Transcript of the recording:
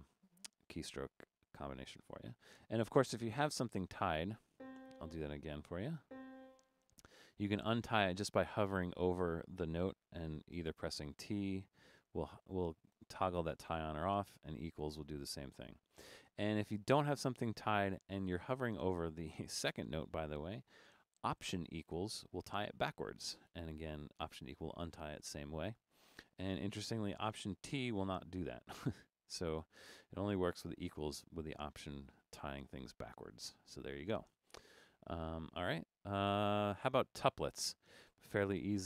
keystroke combination for you. And of course, if you have something tied, I'll do that again for you. You can untie it just by hovering over the note and either pressing T will toggle that tie on or off, and equals will do the same thing. And if you don't have something tied and you're hovering over the second note, by the way, Option equals will tie it backwards. And again, Option equal untie it same way. And interestingly, Option T will not do that. So it only works with equals with the option tying things backwards. So there you go. All right. How about tuplets? Fairly easy.